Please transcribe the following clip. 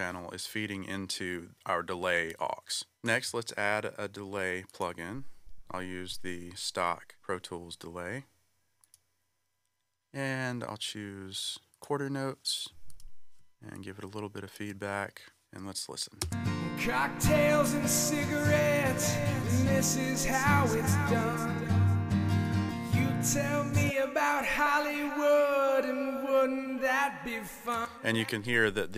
channel is feeding into our delay aux. Next, let's add a delay plugin. I'll use the stock Pro Tools delay. And I'll choose quarter notes and give it a little bit of feedback, and let's listen. Cocktails and cigarettes, and this is how it's done. You tell me about Hollywood, and wouldn't that be fun? And you can hear that